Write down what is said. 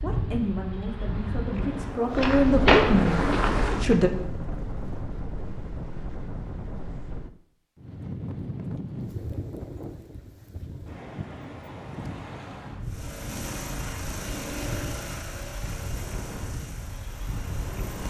What anyone knows that these are the bricks brought over in the boat? Should the...